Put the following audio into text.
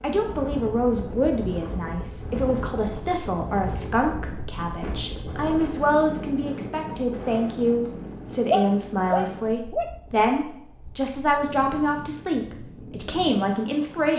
I don't believe a rose would be as nice if it was called a thistle or a skunk cabbage." "I'm as well as can be expected, thank you," said Anne smilelessly. Then, just as I was dropping off to sleep, it came like an inspiration